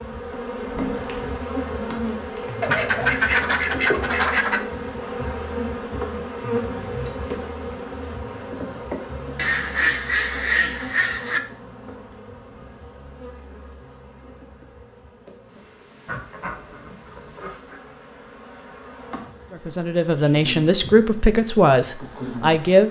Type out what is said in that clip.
Representative of the nation, this group of pickets was, I give